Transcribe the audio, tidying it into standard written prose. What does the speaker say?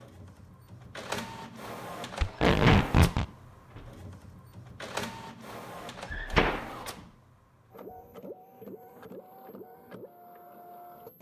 (no speech)